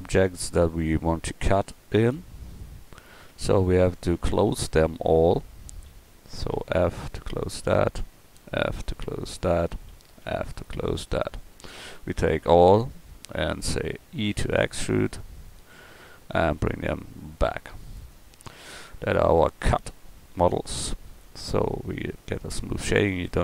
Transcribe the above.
objects that we want to cut in. So we have to close them all. So F to close that, F to close that, F to close that. We take all and say E to extrude and bring them back. That are our cut models. So we get a smooth shading. You don't